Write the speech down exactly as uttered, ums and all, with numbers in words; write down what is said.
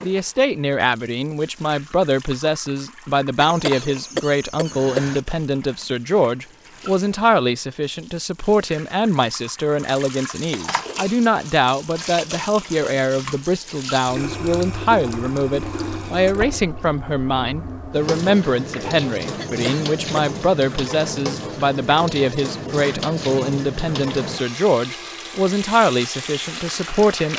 The estate near Aberdeen, which my brother possesses by the bounty of his great-uncle independent of Sir George, was entirely sufficient to support him and my sister in elegance and ease. I do not doubt but that the healthier air of the Bristol Downs will entirely remove it, by erasing from her mind the remembrance of Henry, Aberdeen, which my brother possesses by the bounty of his great-uncle independent of Sir George, was entirely sufficient to support him